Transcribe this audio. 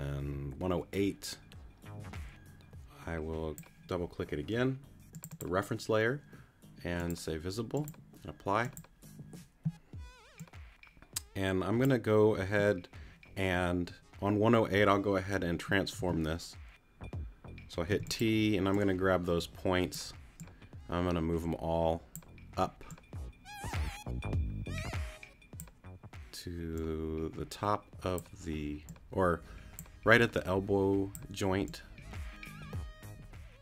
And 108, I will double click it again, the reference layer, and say visible, and apply. And I'm going to go ahead and on 108, I'll go ahead and transform this. So I'll hit T, and I'm going to grab those points. I'm going to move them all up to the top of the, or right at the elbow joint